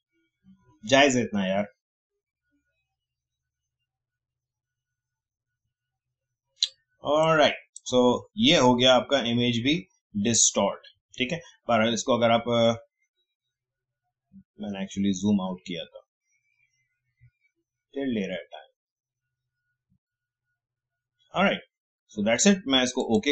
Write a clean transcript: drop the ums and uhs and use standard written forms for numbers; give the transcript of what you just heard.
जायज आहेत ना यार. ऑलराइट, सो ये हो गया आपका इमेज भी डिस्टॉर्ट. ठीक है, पर इसको अगर आप, मैंने एक्चुअली जूम आउट किया था, ले रहा है time. Alright, so that's it. मैं इसको ओके